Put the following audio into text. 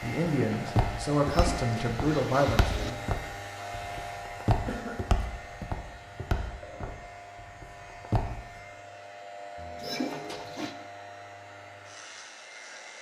The Indians, so accustomed to brutal violence,